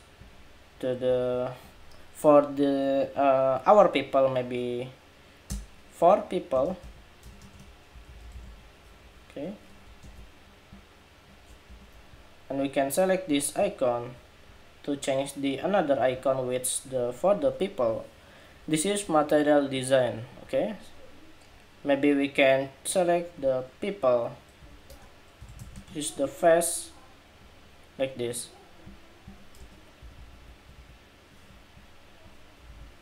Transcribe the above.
for the our people, maybe 4 people. Okay, and we can select this icon to change the another icon with for the people. This is material design. Okay, maybe we can select the people, use the face like this.